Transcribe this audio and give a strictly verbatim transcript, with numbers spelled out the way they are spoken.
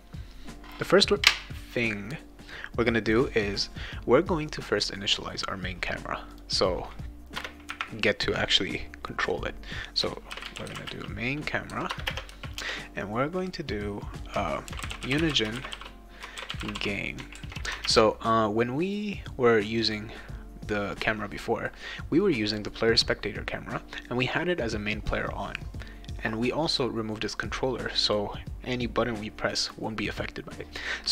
The first thing we're going to do is we're going to first initialize our main camera, so get to actually control it. So we're going to do main camera, and we're going to do uh, Unigine game. So uh, when we were using the camera before, we were using the player spectator camera, and we had it as a main player on, and we also removed its controller, so any button we press won't be affected by it.